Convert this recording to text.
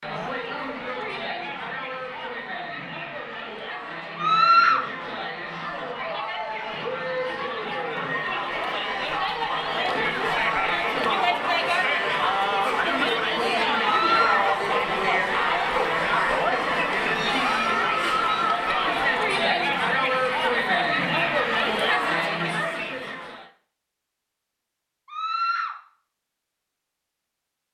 (no speech)